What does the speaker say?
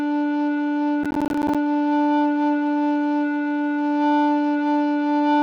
(no speech)